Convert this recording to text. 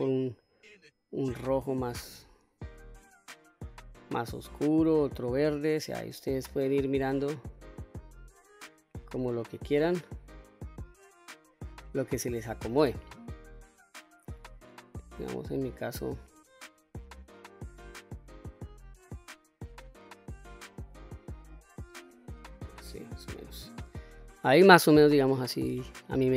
un rojo más oscuro, otro verde. O sea, ahí ustedes pueden ir mirando como lo que quieran, lo que se les acomode. Digamos, en mi caso, sí, más o menos. Ahí más o menos, digamos así, a mí me